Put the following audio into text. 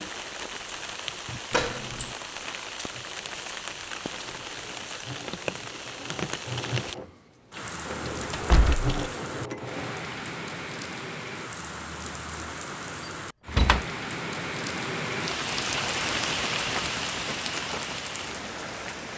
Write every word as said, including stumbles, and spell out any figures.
(no speech)